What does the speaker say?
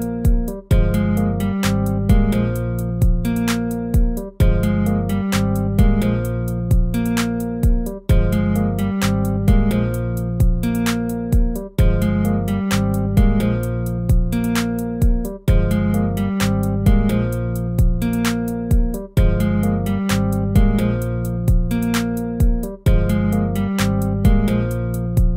(no speech)